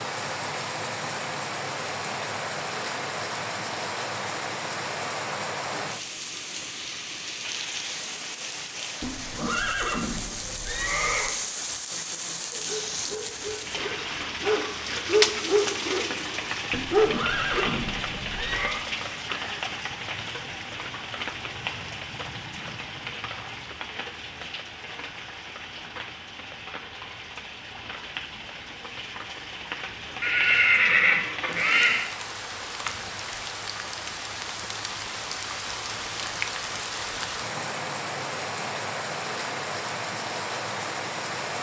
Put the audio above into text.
(no speech)